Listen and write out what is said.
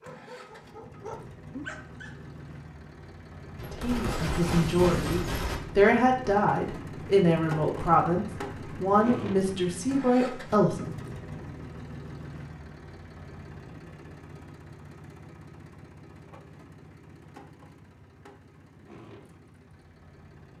Of his majority, there had died, in a remote province, one Mr. Seabright Ellison.